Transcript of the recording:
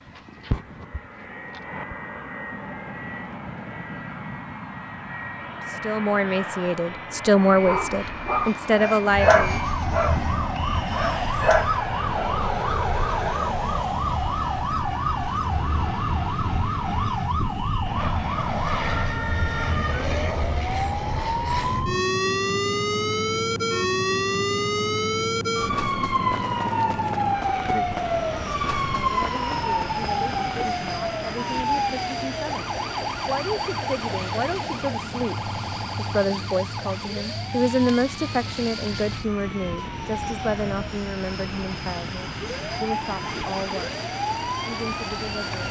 Still more emaciated, still more wasted. Instead of a lively... Whatever you do, be the lazy kid who's not, everything will be a 6s and 7s. Why do you keep fidgeting? Why don't you go to sleep? His brother's voice called to him. He was in the most affectionate and good-humored mood, just as Levin often remembered him in childhood. He was thought to all work, even to the deliverer